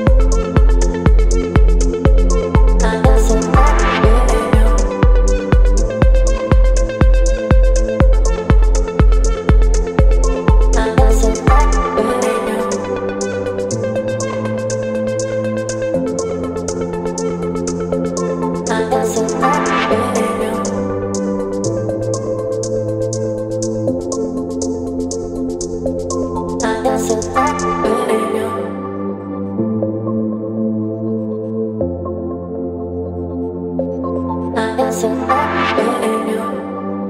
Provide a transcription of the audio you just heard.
So